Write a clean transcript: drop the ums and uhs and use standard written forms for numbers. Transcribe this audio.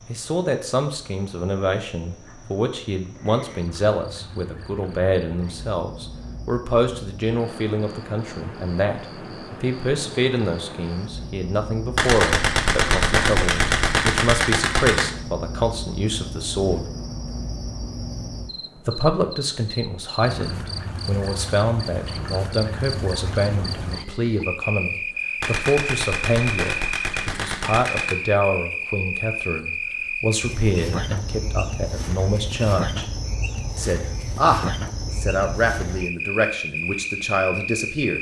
He saw that some schemes of innovation for which he had once been zealous, whether good or bad in themselves, were opposed to the general feeling of the country, and that, if he persevered in those schemes, he had nothing before him but costly troubles, which must be suppressed by the constant use of the sword. The public discontent was heightened when it was found that, while Dunkirk was abandoned on the plea of economy, the fortress of Panguil, which was part of the dower of Queen Catherine, was repaired and kept up at an enormous charge. He said, "Ah!" set out rapidly in the direction in which the child had disappeared.